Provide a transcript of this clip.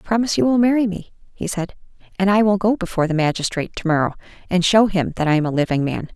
"Promise you will marry me," he said, "and I will go before the magistrate tomorrow and show him that I am a living man."